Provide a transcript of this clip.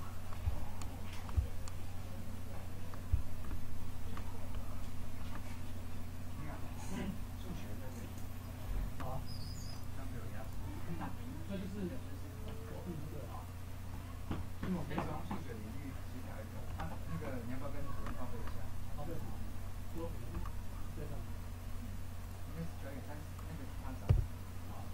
(no speech)